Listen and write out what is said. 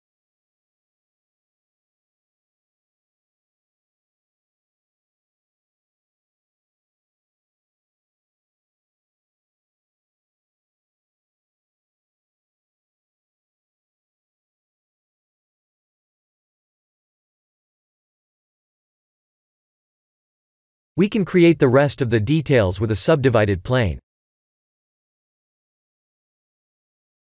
We can create the rest of the details with a subdivided plane.